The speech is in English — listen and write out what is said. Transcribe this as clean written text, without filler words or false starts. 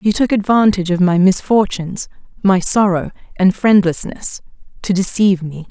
You took advantage of my misfortunes, my sorrow and friendlessness, to deceive me.